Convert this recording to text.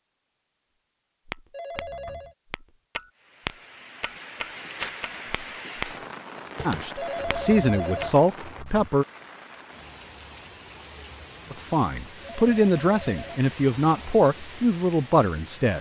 Mashed. Season it with salt, pepper. Fine. Put it in the dressing, and if you have not pork, use a little butter instead.